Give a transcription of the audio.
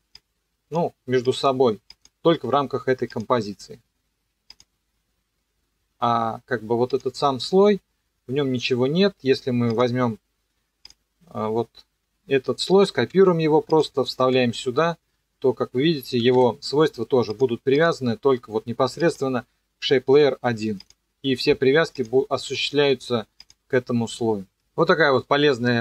Ну, между собой, только в рамках этой композиции. А как бы вот этот сам слой, в нем ничего нет. Если мы возьмем вот этот слой, скопируем его, просто вставляем сюда, то, как вы видите, его свойства тоже будут привязаны только вот непосредственно к ShapeLayer 1. И все привязки осуществляются к этому слою. Вот такая вот полезная